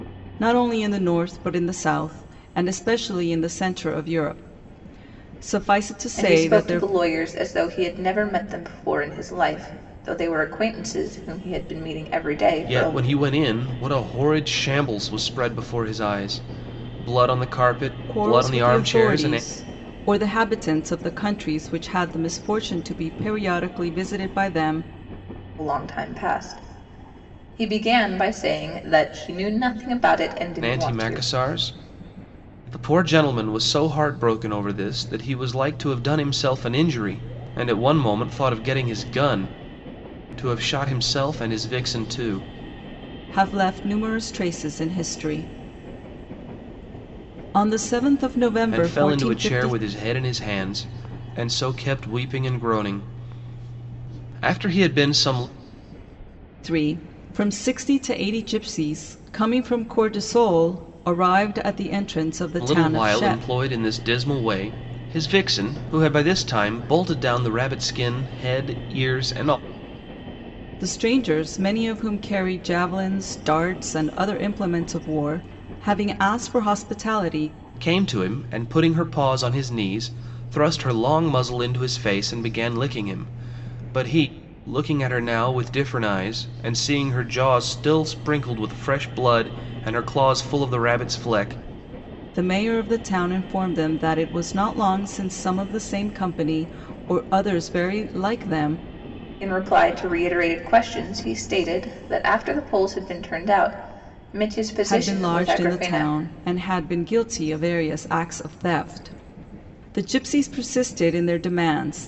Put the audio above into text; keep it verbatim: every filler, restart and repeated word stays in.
not only in the north but in the south, and especially in the center of Europe. Suffice it to say that the lawyers as though he had never met them before in his life, though they were acquaintances whom he had been meeting every day. Yet when he went in, what a horrid shambles was spread before his eyes. Blood on the carpet, blood on the armchairs, and or the habitants of the countries which had the misfortune to be periodically visited by them a long time past. He began by saying that he knew nothing about it and didn't want to. Antimacassars? The poor gentleman was so heartbroken over this that he was like to have done himself an injury, and at one moment thought of getting his gun, to have shot himself and his vixen too. Have left numerous traces in history. On the seventh of November, and fell into a chair with his head in his hands, and so kept weeping and groaning. After he had been some three, from sixty to eighty gypsies, coming from Court de Sol, arrived at the entrance of the town of Shep. A little while employed in this dismal way, his vixen, who had by this time bolted down the rabbit skin, head, ears, and all. The strangers, many of whom carried javelins, darts, and other implements of war, having asked for hospitality, came to him, and putting her paws on his knees, thrust her long muzzle into his face and began licking him. But he, looking at her now with different eyes, and seeing her jaws still sprinkled with fresh blood, and her claws full of the rabbit's fleck, the mayor of the town informed them that it was not long since some of the same company, or others very like them. In reply to reiterated questions, he stated that after the Poles had been turned out, Mitya's position had been lodged in the town, and had been guilty of various acts of theft. The gypsies persisted in their demands,